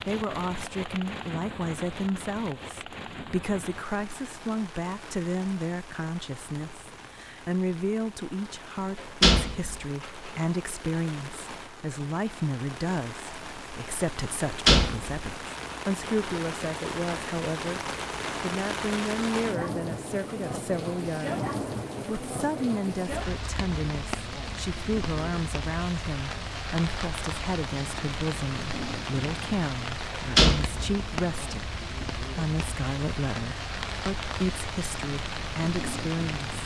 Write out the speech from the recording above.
They were awe-stricken likewise at themselves, because the crisis flung back to them their consciousness and revealed to each heart its history and experience, as life never does, except at such reckless epochs. Unscrupulous as it was, however, could not bring them nearer than a circuit of several yards. With sudden and desperate tenderness, she threw her arms around him and pressed his head against her bosom. Little Cam, and his cheek rested on the scarlet letter, but its history and experience,